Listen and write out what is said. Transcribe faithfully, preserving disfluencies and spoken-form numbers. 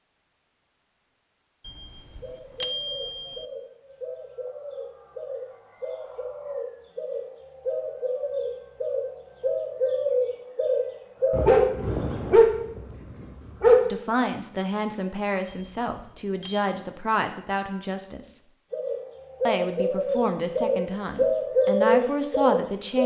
Defiance the handsome Paris himself to adjudge the prize without injustice. The play would be performed a second time, and I foresaw that the change